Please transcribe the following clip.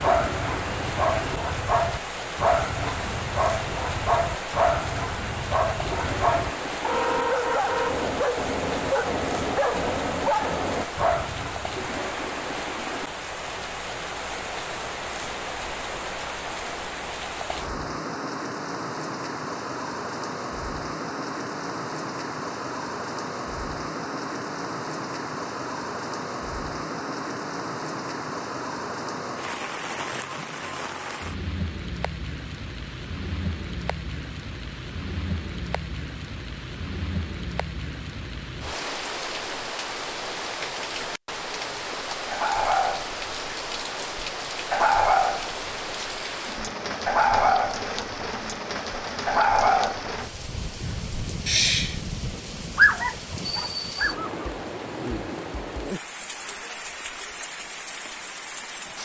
(no speech)